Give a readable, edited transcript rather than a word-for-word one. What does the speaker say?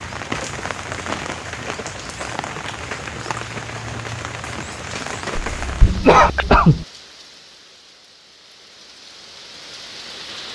(no speech)